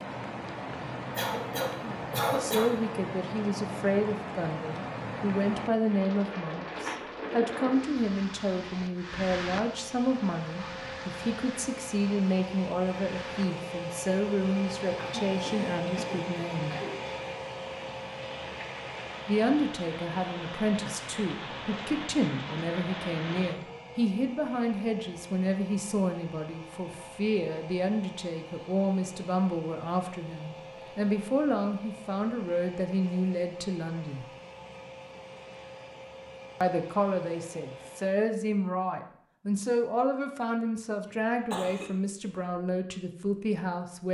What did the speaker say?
So wicked that he was afraid of thunder, who went by the name of Monks, had come to him and told him he would pay a large sum of money if he could succeed in making Oliver a thief and so ruin his reputation and his good name. The undertaker had an apprentice too, who kicked him whenever he came near. He hid behind hedges whenever he saw anybody, for fear the undertaker or Mr. Bumble were after him, and before long he found a road that he knew led to London. By the collar, they said, serves him right. And so Oliver found himself dragged away from Mr. Brownlow to the filthy house where